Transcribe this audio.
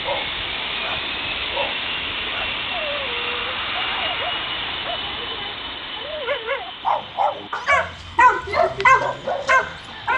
(no speech)